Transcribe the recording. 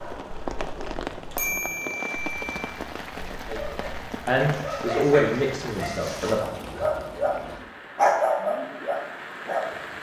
And there's always mixing and stuff.